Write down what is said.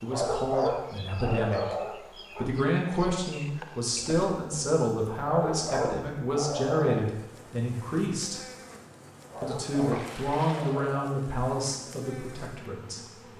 It was called an epidemic. But the grand question was still unsettled of how this epidemic was generated and increased. The multitude that thronged around the palace of the Protectorate